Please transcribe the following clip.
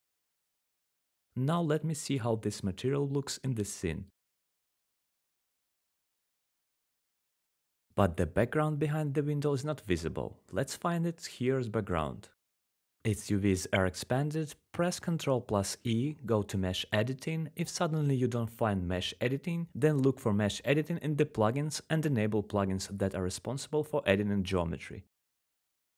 Now let me see how this material looks in this scene. But the background behind the window is not visible. Let's find it here as background. Its UVs are expanded, press Ctrl+E, go to Mesh Editing. If suddenly you don't find Mesh Editing, then look for Mesh Editing in the plugins and enable plugins that are responsible for editing geometry.